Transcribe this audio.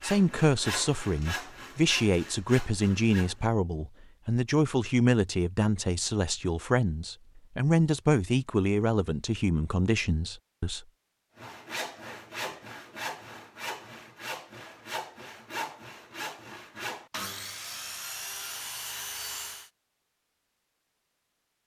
Same curse of suffering vitiates Agrippa's ingenious parable and the joyful humility of Dante's celestial friends, and renders both equally irrelevant to human conditions.